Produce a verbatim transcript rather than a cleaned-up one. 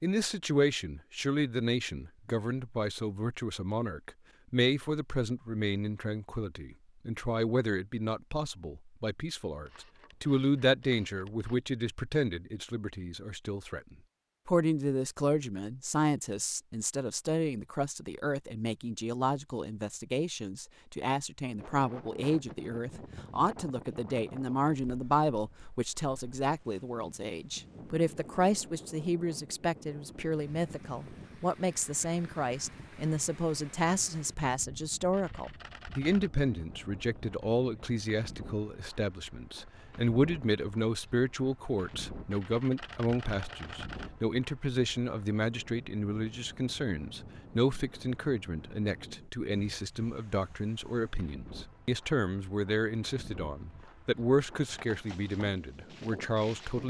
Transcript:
In this situation, surely the nation, governed by so virtuous a monarch, may for the present remain in tranquillity, and try whether it be not possible, by peaceful arts, to elude that danger with which it is pretended its liberties are still threatened. According to this clergyman, scientists, instead of studying the crust of the earth and making geological investigations to ascertain the probable age of the earth, ought to look at the date in the margin of the Bible, which tells exactly the world's age. But if the Christ which the Hebrews expected was purely mythical, what makes the same Christ in the supposed Tacitus passage historical? The Independents rejected all ecclesiastical establishments, and would admit of no spiritual courts, no government among pastors, no interposition of the magistrate in religious concerns, no fixed encouragement annexed to any system of doctrines or opinions. These terms were there insisted on, that worse could scarcely be demanded, were Charles totally